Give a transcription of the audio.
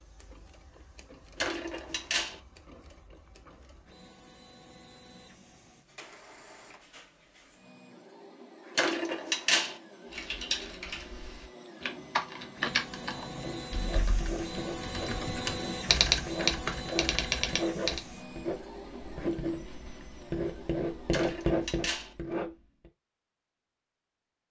(no speech)